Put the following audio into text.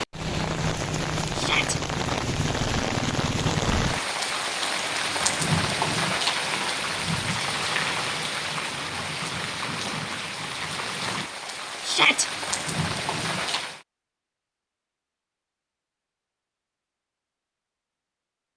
Shit!